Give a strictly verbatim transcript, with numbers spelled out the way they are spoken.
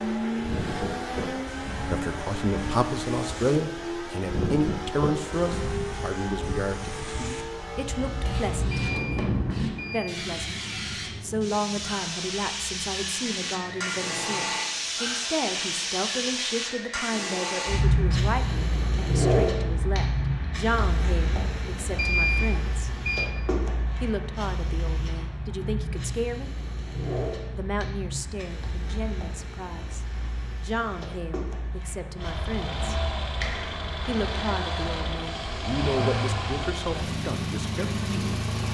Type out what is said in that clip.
After caution of Pappas in Australia, can have any terrors for us, hardly disregard to fatigue. It looked pleasant. Very pleasant. So long a time had elapsed since I had seen a garden of any sort. Instead, he stealthily shifted the pine beggar over to his right and straight to his left. John hailed, except to my friends. He looked hard at the old man. Did you think you could scare me? The mountaineer stared in genuine surprise. John hailed, except to my friends. He looked hard at the old man. You know what Mister Wilkerson has done this very